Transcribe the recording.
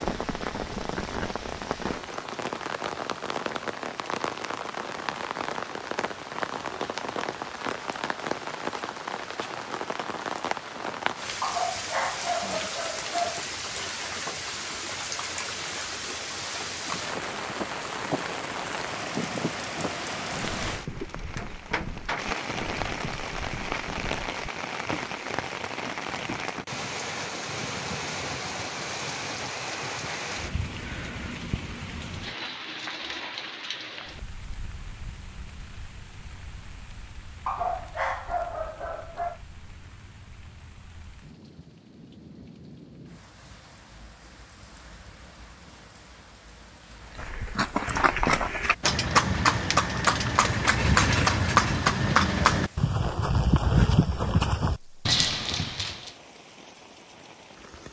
(no speech)